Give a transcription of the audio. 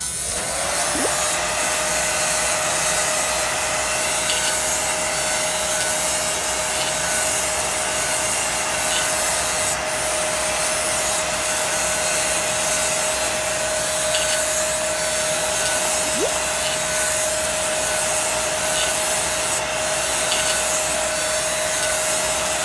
(no speech)